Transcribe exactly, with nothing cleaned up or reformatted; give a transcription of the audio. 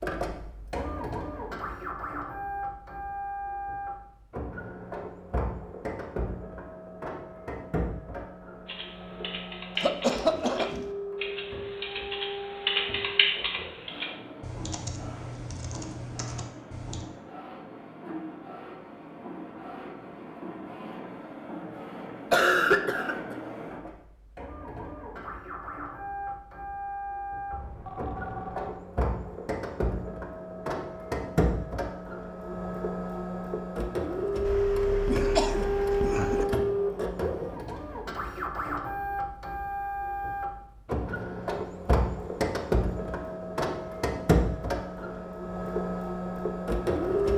(no speech)